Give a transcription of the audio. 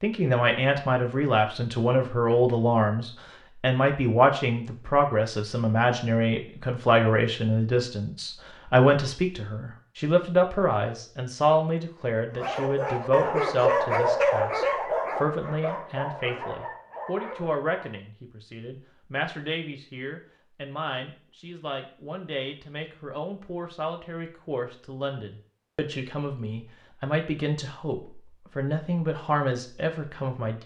thinking that my aunt might have relapsed into one of her old alarms, and might be watching the progress of some imaginary conflagration in the distance. I went to speak to her. She lifted up her eyes and solemnly declared that she would devote herself to this task, fervently and faithfully. "According to our reckoning," he proceeded, "Master Davy's here, and mine, she's like one day to make her own poor solitary course to London. If it should come of me, I might begin to hope, for nothing but harm has ever come of my